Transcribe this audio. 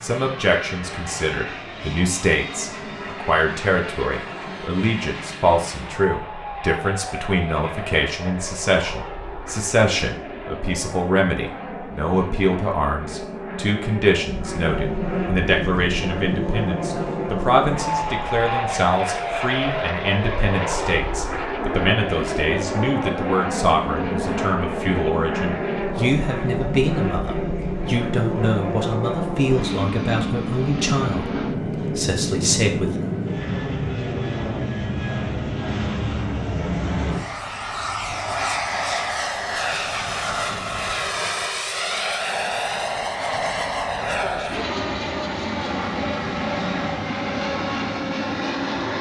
Some objections considered: the new states, acquired territory, allegiance false and true, difference between nullification and secession, secession, a peaceable remedy, no appeal to arms, 2 conditions noted in the Declaration of Independence. The provinces declare themselves free and independent states, but the men of those days knew that the word sovereign was a term of feudal origin. You have never been a mother. You don't know what a mother feels like about her only child, Cecily said with